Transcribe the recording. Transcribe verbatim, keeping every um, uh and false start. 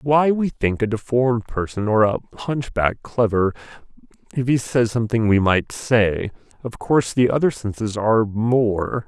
why we think a deformed person or a hunchback clever if he says something we might say. Of course, the other senses are more